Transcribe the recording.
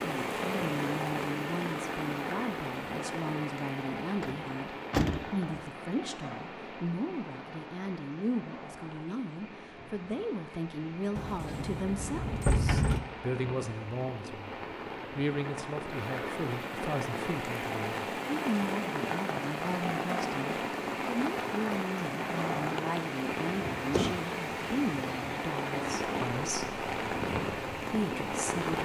as Ron's Raggedy Andy had. Neither the French doll nor Raggedy Andy knew what was going on, for they were thinking real hard to themselves. The building was an enormous one, rearing its lofty head fully 1,000 feet into the air. Even Raggedy Andy and Barbara Boston did not really know how Raggedy Andy and she had been dolls. Yes. Beatrice said